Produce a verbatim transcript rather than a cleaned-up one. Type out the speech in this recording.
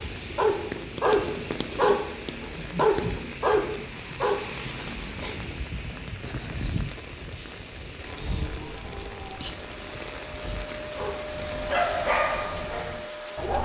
(no speech)